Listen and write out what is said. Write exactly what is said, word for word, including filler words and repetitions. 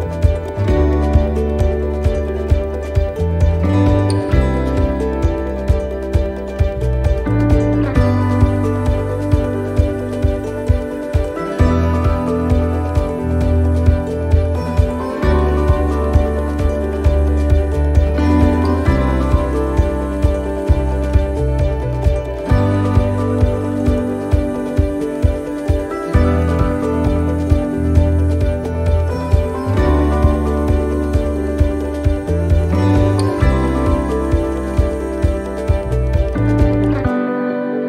(no speech)